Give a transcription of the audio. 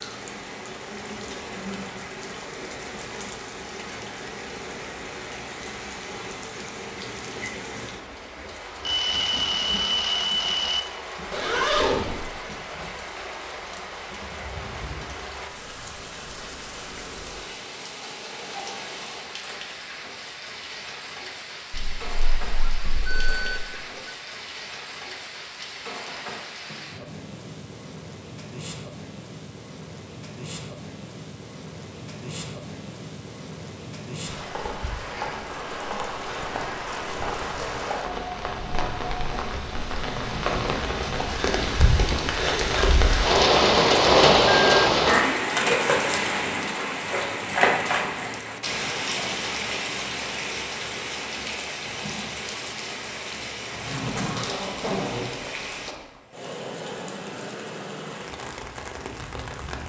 (no speech)